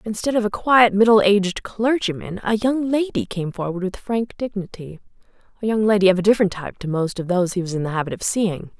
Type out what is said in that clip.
Instead of a quiet, middle-aged clergyman, a young lady came forward with frank dignity. A young lady of a different type to most of those he was in the habit of seeing.